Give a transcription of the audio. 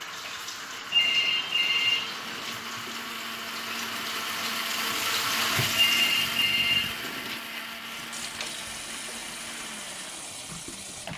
(no speech)